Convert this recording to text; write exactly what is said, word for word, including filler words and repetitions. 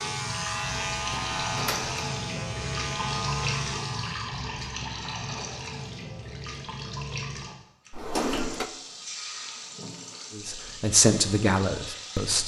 And sent to the gallows.